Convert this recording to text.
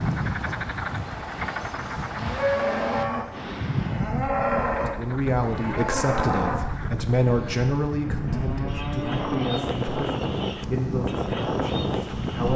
In reality, acceptative, and men are generally contented to acquiesce implicitly in those established. However,